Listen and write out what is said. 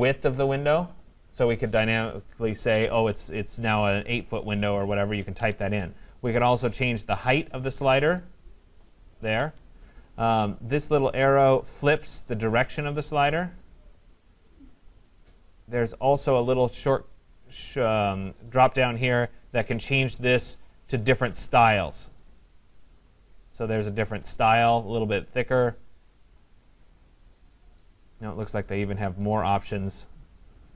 width of the window. So we could dynamically say, oh, it's now an 8-foot window or whatever. You can type that in. We could also change the height of the slider there. This little arrow flips the direction of the slider. There's also a little short drop down here that can change this to different styles. So there's a different style, a little bit thicker. Now it looks like they even have more options